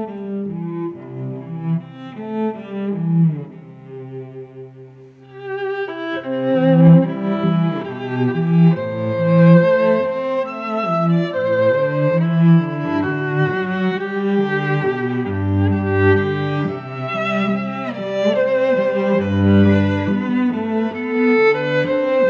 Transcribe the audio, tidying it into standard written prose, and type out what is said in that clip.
(no speech)